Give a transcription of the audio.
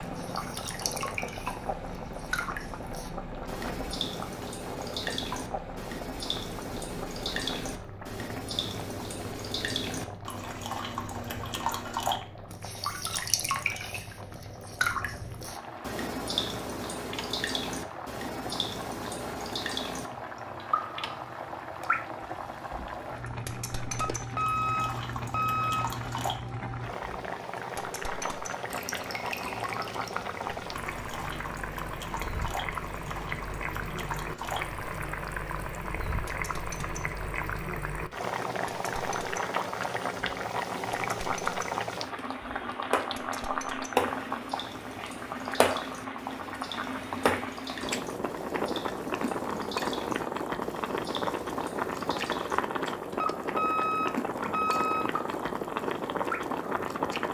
(no speech)